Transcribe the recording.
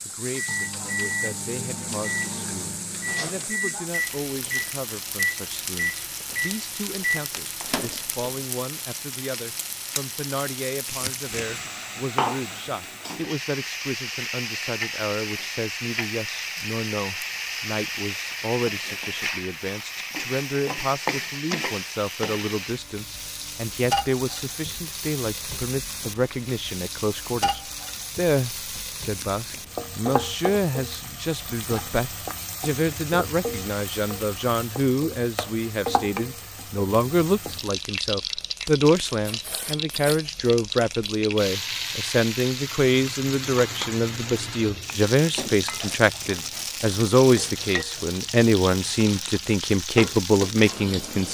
The grave system was that they had caused the swoon, and that people do not always recover from such swoons. These two encounters, this falling one after the other, from Thénardier upon Javert, was a rude shock. It was that exquisite and undecided hour which says neither yes nor no. Night was already sufficiently advanced to render it possible to leave oneself at a little distance, and yet there was sufficient daylight to permit of recognition at close quarters. "There," said Basque, "Monsieur has just been brought back." Javert did not recognize Jean Valjean, who, as we have stated, no longer looked like himself. The door slammed, and the carriage drove rapidly away, ascending the quays in the direction of the Bastille. Javert's face contracted, as was always the case when anyone seemed to think him capable of making a